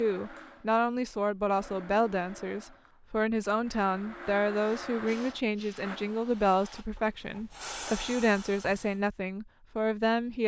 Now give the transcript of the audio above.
too, not only sword but also bell dancers, for in his own town there are those who ring the changes and jingle the bells to perfection. Of shoe dancers I say nothing, for of them he